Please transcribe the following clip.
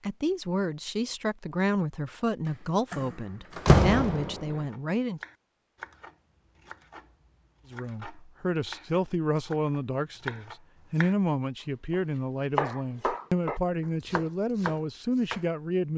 At these words she struck the ground with her foot and a gulf opened, down which they went right into his room, heard a stealthy rustle on the dark stairs, and in a moment she appeared in the light of his lamp. At parting that she would let him know as soon as she got readmitted